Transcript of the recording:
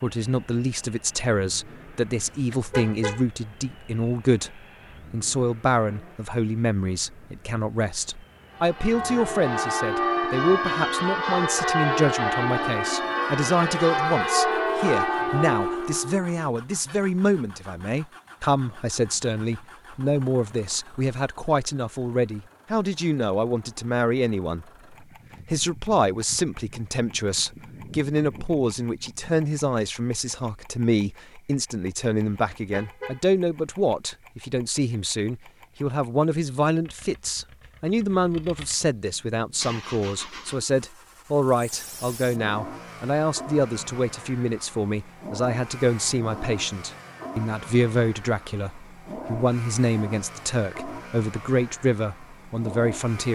For it is not the least of its terrors that this evil thing is rooted deep in all good. In soil barren of holy memories, it cannot rest. I appeal to your friends, he said. They will perhaps not mind sitting in judgment on my case. I desire to go at once, here, now, this very hour, this very moment, if I may. Come, I said sternly. No more of this. We have had quite enough already. How did you know I wanted to marry anyone? His reply was simply contemptuous, given in a pause in which he turned his eyes from Mrs. Harker to me, instantly turning them back again. I don't know but what, if you don't see him soon, he will have one of his violent fits. I knew the man would not have said this without some cause, so I said, all right, I'll go now, and I asked the others to wait a few minutes for me, as I had to go and see my patient, in that voivode Dracula, who won his name against the Turk over the great river on the very frontier